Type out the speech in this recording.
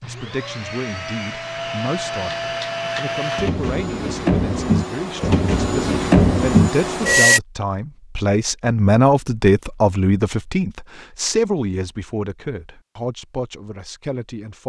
His predictions were indeed most striking. In the contemporaneous evidence is very strong explicit that he did foretell the time, place and manner of the death of Louis XV, several years before it occurred. Hodgepodge of rascality and